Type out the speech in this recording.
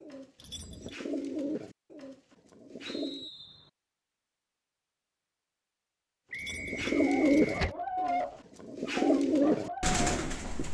(no speech)